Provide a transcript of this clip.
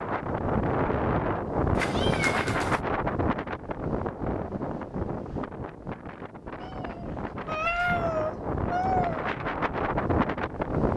(no speech)